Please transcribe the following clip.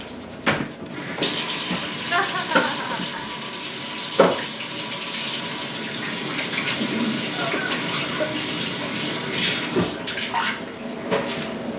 (no speech)